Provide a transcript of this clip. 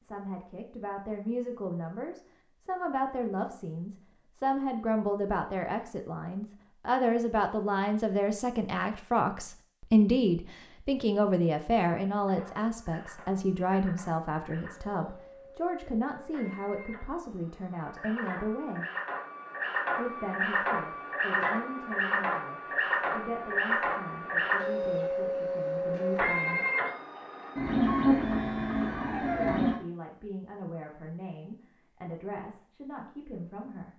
Some had kicked about their musical numbers, some about their love scenes, some had grumbled about their exit lines, others about the lines of their second act frocks. Indeed, thinking over the affair in all its aspects as he dried himself after his tub, George could not see how it could possibly turn out any other way. With them he could, for the only time in his life, forget the last time that every day tortured him with a new pain. Particularity like being unaware of her name and address should not keep him from her.